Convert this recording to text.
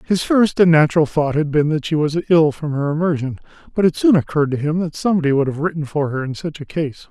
His first and natural thought had been that she was ill from her immersion, but it soon occurred to him that somebody would have written for her in such a case.